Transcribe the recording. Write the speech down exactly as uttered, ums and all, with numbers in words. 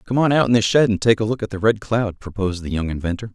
"Come on out in this shed and take a look at the red cloud," proposed the young inventor.